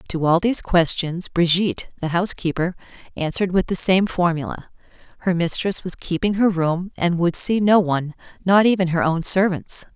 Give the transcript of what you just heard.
To all these questions, Brigitte, the housekeeper, answered with the same formula. Her mistress was keeping her room and would see no one, not even her own servants.